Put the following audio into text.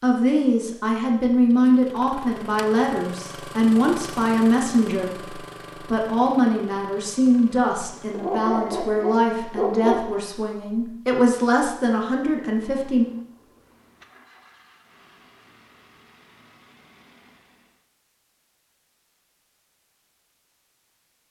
Of these I had been reminded often by letters, and once by a messenger, but all money matters seemed dust in the balance where life and death were swinging. It was less than 150